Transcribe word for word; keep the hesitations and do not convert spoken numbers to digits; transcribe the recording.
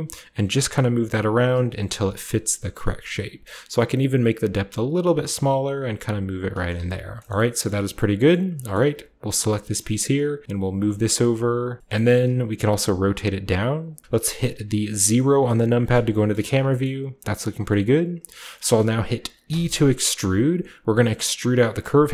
and just kind of move that around until it fits the correct shape. So I can even make the depth a little bit smaller and kind of move it right in there. All right, so that is pretty good. All right, we'll select this piece here and we'll move this over, and then we can also rotate it down. Let's hit the zero on the numpad to go into the camera view. That's looking pretty good. So I'll now hit E to extrude. We're going to extrude out the curve